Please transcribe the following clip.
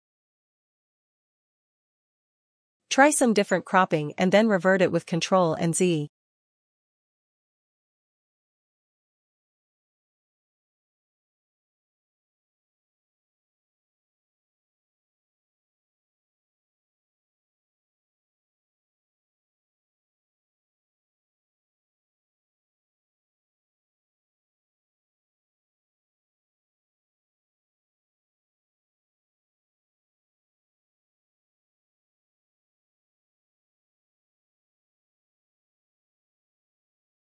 Try some different cropping and then revert it with Ctrl and Z.